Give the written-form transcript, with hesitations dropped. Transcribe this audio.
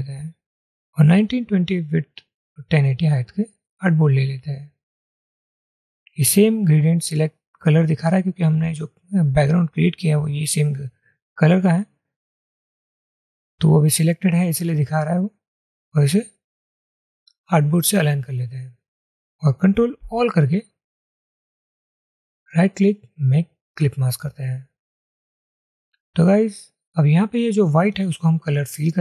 हैं और 1920 width 1080 height के आर्टबोर्ड ले लेते हैं। ये सेम ग्रेडियंट सिलेक्ट कलर दिखा रहा है क्योंकि हमने जो बैकग्राउंड क्रिएट किया है वो ये सेम कलर का है, तो वो अभी सिलेक्टेड है इसलिए दिखा रहा है वो, और इसे आर्टबोर्ड से अलाइन कर लेते हैं और कंट्रोल ऑल करके right click make clip mask करते हैं। तो गाइस अब यहाँ पे ये जो वाइट है उसको हम कलर फिल